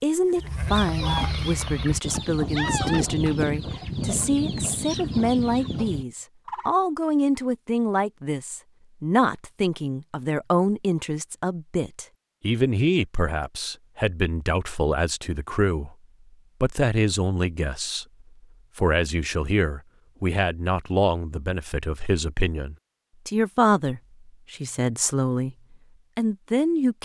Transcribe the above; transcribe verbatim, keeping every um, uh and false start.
Isn't it fine, whispered Mister Spillikins to Mister Newberry, to see a set of men like these, all going into a thing like this, not thinking of their own interests a bit. Even he, perhaps, had been doubtful as to the crew, but that is only guess, for as you shall hear, we had not long the benefit of his opinion. To your father, she said slowly, and then you